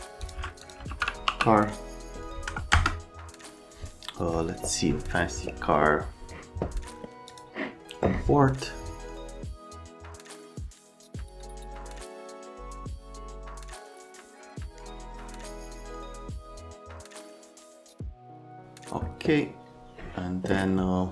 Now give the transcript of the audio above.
car. Let's see, fancy car. Import. Okay, and then